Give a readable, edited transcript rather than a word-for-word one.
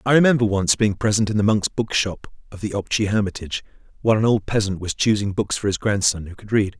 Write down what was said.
I remember once being present in the monk's bookshop of the Opchi Hermitage, while an old peasant was choosing books for his grandson who could read.